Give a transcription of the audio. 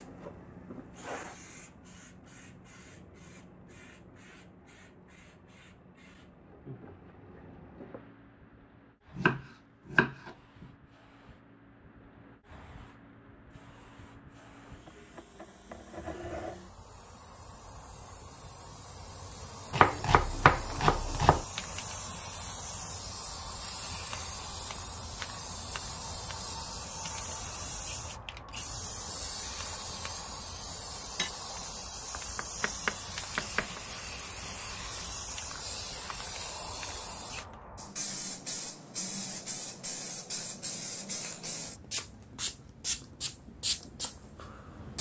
(no speech)